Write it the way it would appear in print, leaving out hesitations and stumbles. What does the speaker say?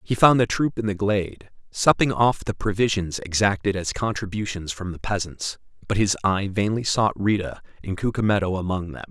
He found the troop in the glade, supping off the provisions exacted as contributions from the peasants, but his eye vainly sought Rita and Cucumetto among them.